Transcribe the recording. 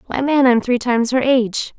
Why, man, I'm 3 times her age.